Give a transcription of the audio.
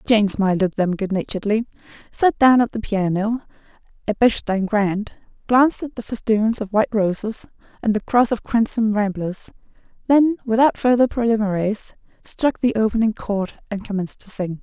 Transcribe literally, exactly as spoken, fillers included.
Jane smiled at them good-naturedly, sat down at the piano, a Bechstein grand, glanced at the festoons of white roses and the cross of crimson ramblers, then, without further preliminaries, struck the opening chord and commenced to sing.